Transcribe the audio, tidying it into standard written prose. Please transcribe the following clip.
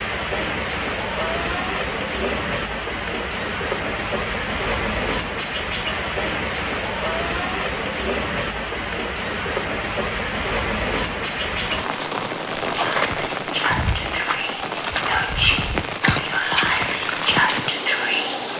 Just a dream. Don't you realize it's just a dream?